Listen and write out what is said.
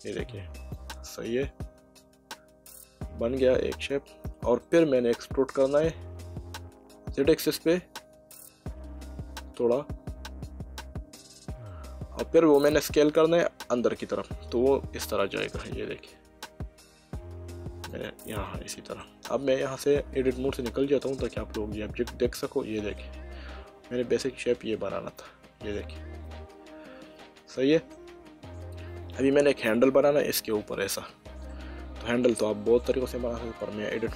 ये देखिए सही है, बन गया एक शेप। और फिर मैंने एक्सट्रूड करना है Z एक्सिस पे थोड़ा, और फिर वो मैंने स्केल करना है अंदर की तरफ, तो वो इस तरह जाएगा। ये देखिए मैंने यहाँ इसी तरह। अब मैं यहाँ से एडिट मोड से निकल जाता हूँ ताकि आप लोग ये ऑब्जेक्ट देख सको। ये देखिए मैंने बेसिक शेप ये बनाना था, ये देखिए सही है। अभी मैंने एक हैंडल बनाना है इसके ऊपर ऐसा, तो हैंडल तो आप बहुत तरीक़ों से बना सकते, पर मैं एडिट